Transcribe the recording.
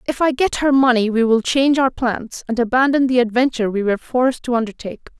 If I get her money, we will change our plans and abandon the adventure we were forced to undertake.